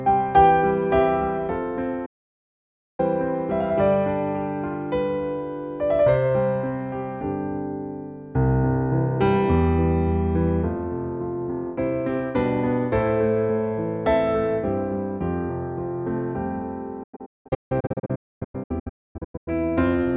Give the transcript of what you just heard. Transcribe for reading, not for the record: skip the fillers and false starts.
(no speech)